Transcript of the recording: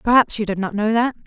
Perhaps you did not know that.